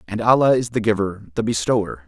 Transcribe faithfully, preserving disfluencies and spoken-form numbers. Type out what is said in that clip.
And Allah is the giver, the bestower.